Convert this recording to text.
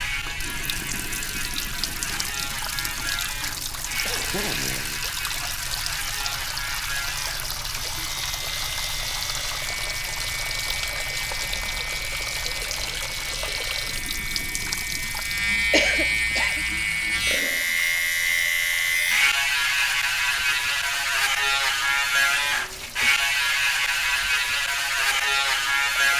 (no speech)